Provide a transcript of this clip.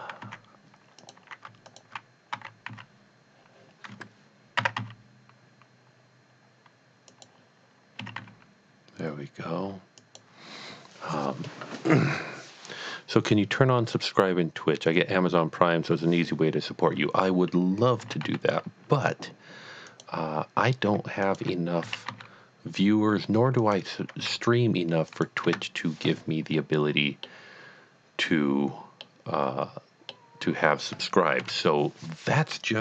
There we go. So can you turn on subscribe in Twitch? I get Amazon Prime, so it's an easy way to support you. I would love to do that, but I don't have enough viewers, nor do I stream enough for Twitch to give me the ability to have subscribed. So that's just